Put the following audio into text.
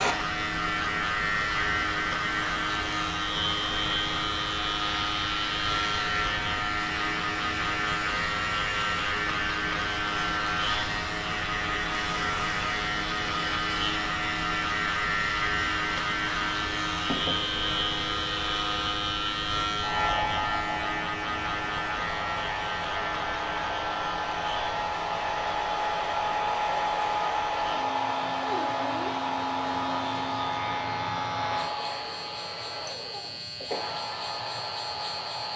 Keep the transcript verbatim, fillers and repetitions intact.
(no speech)